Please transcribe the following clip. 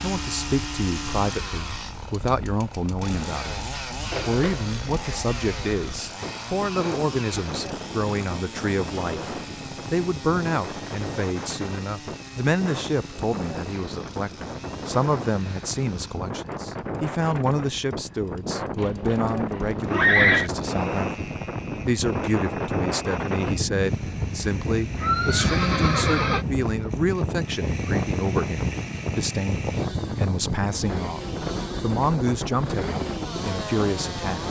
I want to speak to you privately, without your uncle knowing about it, or even what the subject is. Poor little organisms growing on the tree of life. They would burn out and fade soon enough. The men in the ship told me that he was a collector. Some of them had seen his collections. He found one of the ship's stewards who had been on the regular voyages to South Africa. "These are beautiful to me, Stephanie," he said, simply, a strange uncertain feeling of real affection creeping over him, disdainful, and was passing off. The mongoose jumped at him in a furious attack.